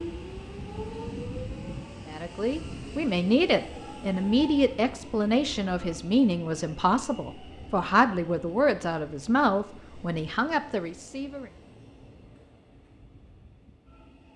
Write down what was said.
Mathematically, we may need it. An immediate explanation of his meaning was impossible, for hardly were the words out of his mouth when he hung up the receiver